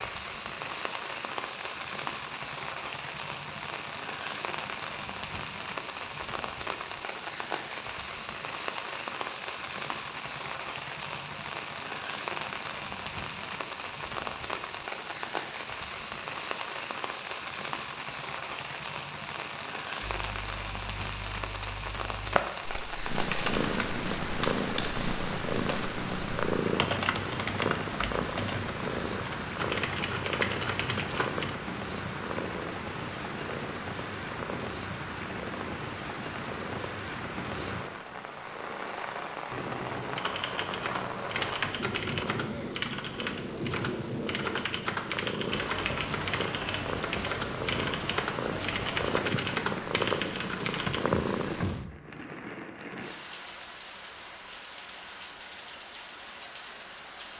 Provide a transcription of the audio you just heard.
(no speech)